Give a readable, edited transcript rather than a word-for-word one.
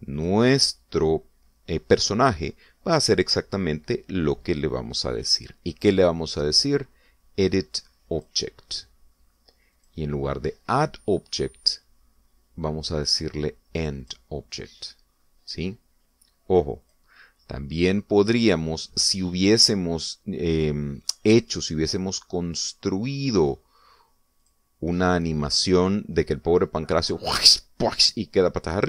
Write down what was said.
nuestro personaje va a hacer exactamente lo que le vamos a decir. ¿Y qué le vamos a decir? Edit object. Y en lugar de add object, vamos a decirle end object. ¿Sí? Ojo, también podríamos, si hubiésemos construido una animación de que el pobre Pancracio y queda patas arriba,